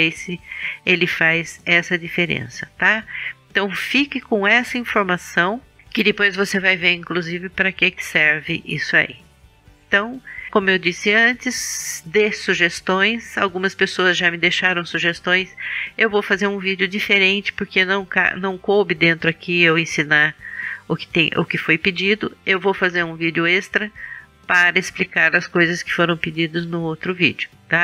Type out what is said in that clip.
ele faz essa diferença, tá? Então fique com essa informação, que depois você vai ver inclusive para que serve isso aí. Então, como eu disse antes, dê sugestões. Algumas pessoas já me deixaram sugestões. Eu vou fazer um vídeo diferente, porque não coube dentro aqui eu ensinar o que foi pedido. Eu vou fazer um vídeo extra para explicar as coisas que foram pedidas no outro vídeo, tá?